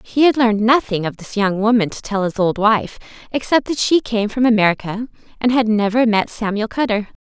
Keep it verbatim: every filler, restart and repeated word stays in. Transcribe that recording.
He had learned nothing of this young woman to tell his old wife, except that she came from America and had never met Samuel Cutter.